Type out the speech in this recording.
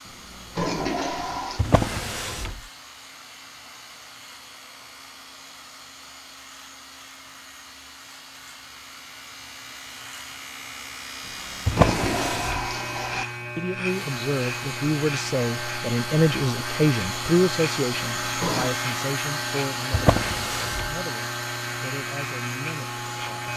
Immediately observe if we were to say that an image is occasioned through association by a sensation or another. In other words, that it has a mimic